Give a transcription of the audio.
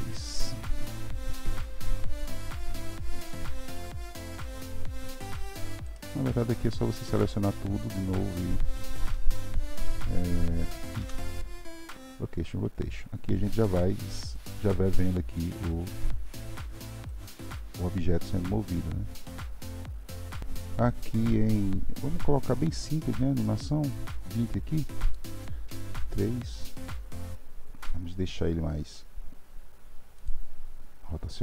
Na verdade aqui é só você selecionar tudo de novo e location rotation. Aqui a gente já vai vendo aqui o objeto sendo movido, né? Aqui vamos colocar bem simples, né? Animação 20 aqui, 3, vamos deixar ele mais rotacionado.